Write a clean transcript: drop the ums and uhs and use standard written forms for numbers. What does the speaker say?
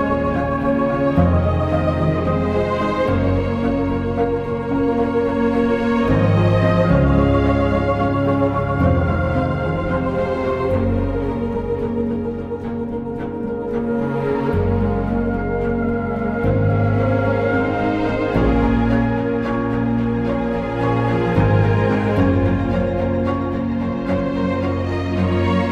(no speech)